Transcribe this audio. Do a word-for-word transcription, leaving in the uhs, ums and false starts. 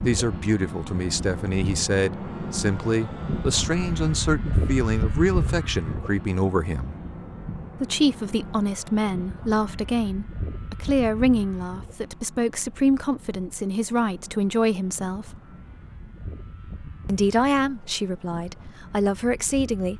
"These are beautiful to me, Stephanie," he said, simply, a strange, uncertain feeling of real affection creeping over him. The chief of the honest men laughed again, a clear, ringing laugh that bespoke supreme confidence in his right to enjoy himself. "Indeed I am," she replied. "I love her exceedingly,